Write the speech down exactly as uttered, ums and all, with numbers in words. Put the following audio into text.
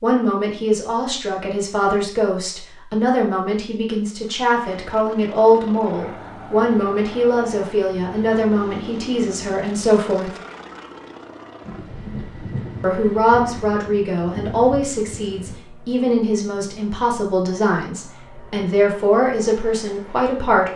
One moment he is awestruck at his father's ghost. Another moment he begins to chaff it, calling it old mole. One moment he loves Ophelia, another moment he teases her, and so forth. Who robs Rodrigo and always succeeds even in his most impossible designs, and therefore is a person quite apart